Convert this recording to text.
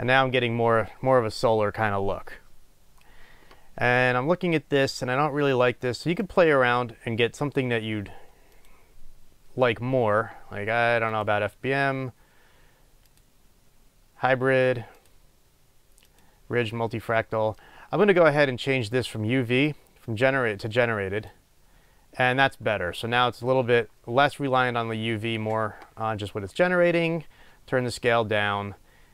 And now I'm getting more of a solar kind of look. And I'm looking at this and I don't really like this. So you could play around and get something that you'd like more. Like, I don't know about FBM, hybrid, ridge, multifractal. I'm going to go ahead and change this from UV, from generate to generated. And that's better. So now it's a little bit less reliant on the UV, more on just what it's generating. Turn the scale down.